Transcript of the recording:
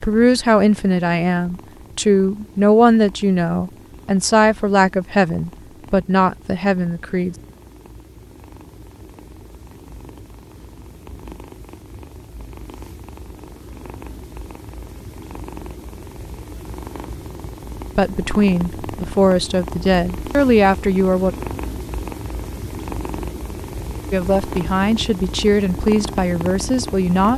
Peruse how infinite I am, true, no one that you know, and sigh for lack of heaven, but not the heaven the creeds. But between the forest of the dead, surely after you are what you have left behind should be cheered and pleased by your verses, will you not?